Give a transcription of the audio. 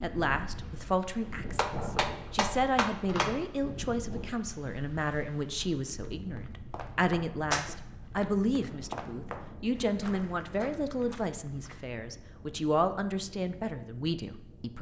At last, with faltering accents, she said I had made a very ill choice of a counsellor in a matter in which she was so ignorant, adding at last, I believe, Mr. Booth, you gentlemen want very little advice in these affairs, which you all understand better than we do.